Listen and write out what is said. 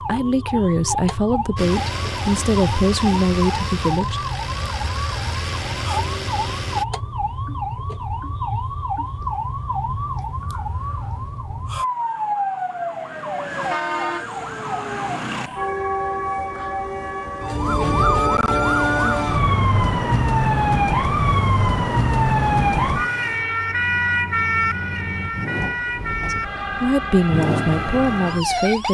Idly curious, I followed the boat instead of pursuing my way to the village. Who had been one of my poor mother's favorite